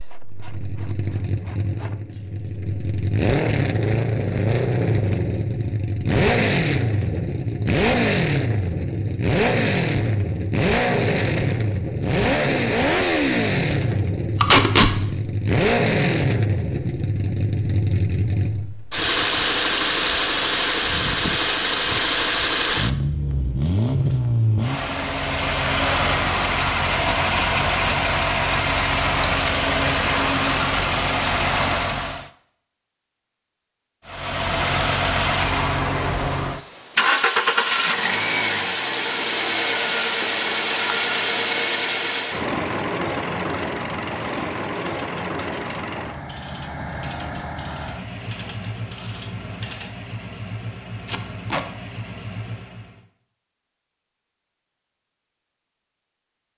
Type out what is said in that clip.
(no speech)